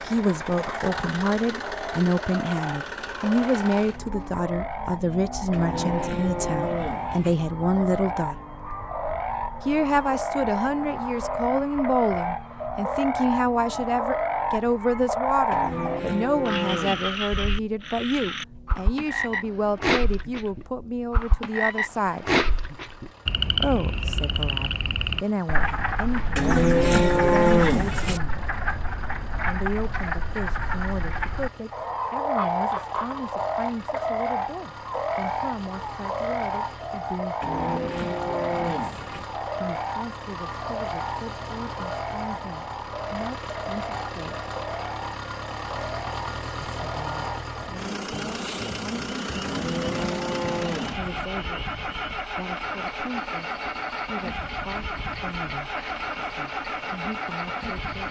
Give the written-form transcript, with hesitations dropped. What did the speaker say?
He was both open-hearted and open-handed, and he was married to the daughter of the richest merchant in the town, and they had one little daughter. Here have I stood 100 years calling and bawling, and thinking how I should ever get over this water, but no one has ever heard or heeded but you, and you shall be well paid if you will put me over to the other side." "Oh," said the lad, "then I won't have anything to do with the landlord's woman." When they opened the fish in order to cook it, everyone was astonished at finding such a little boy, and Tom was quite delighted at being found in such a place. And his basket was filled with good food and strong drink, nuts and chocolate. "One thing more," it was over. "That is for the princess. She was the cost of her mother," he said, "and he could not take her